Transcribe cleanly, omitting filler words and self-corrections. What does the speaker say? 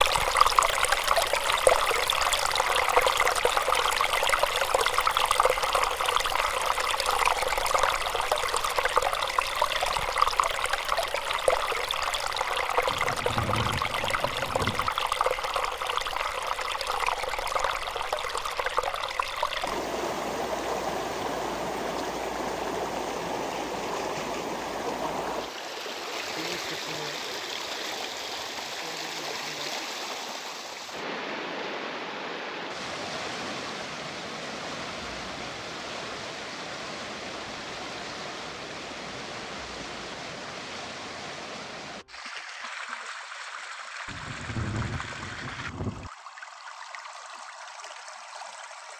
(no speech)